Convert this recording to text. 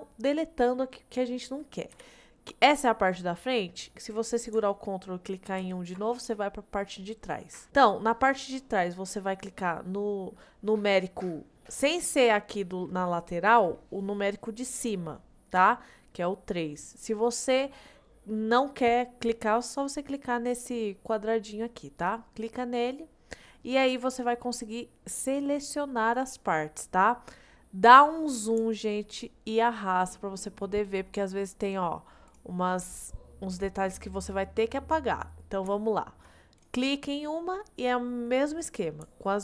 deletando aqui que a gente não quer. Essa é a parte da frente, que se você segurar o Ctrl e clicar em 1 de novo, você vai para a parte de trás. Então, na parte de trás, você vai clicar no numérico, sem ser aqui na lateral, o numérico de cima, tá? Que é o 3. Se você não quer clicar, é só você clicar nesse quadradinho aqui, tá? Clica nele e aí você vai conseguir selecionar as partes, tá? Dá um zoom, gente, e arrasta para você poder ver, porque às vezes tem, ó, uns detalhes que você vai ter que apagar. Então, vamos lá. Clique em uma e é o mesmo esquema. Com as